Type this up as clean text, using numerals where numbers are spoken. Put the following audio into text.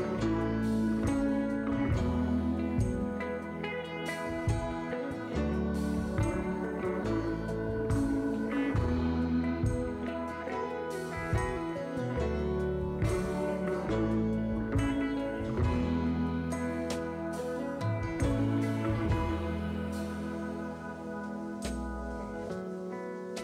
(no speech)